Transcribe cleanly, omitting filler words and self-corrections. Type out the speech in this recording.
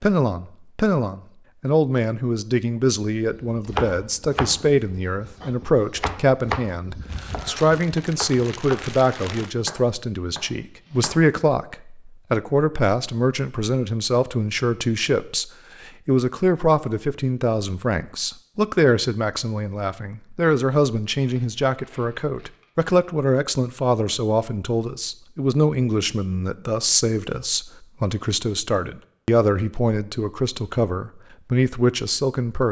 "Penelon! Penelon!" An old man who was digging busily at one of the beds stuck his spade in the earth and approached, cap in hand, striving to conceal a quid of tobacco he had just thrust into his cheek. It was 3 o'clock. At 1:15 a merchant presented himself to insure 2 ships. It was a clear profit of 15,000 francs. "Look there," said Maximilian, laughing. "There is her husband changing his jacket for a coat. Recollect what our excellent father so often told us. It was no Englishman that thus saved us." Monte Cristo started. The other, he pointed to a crystal cover, beneath which a silken purse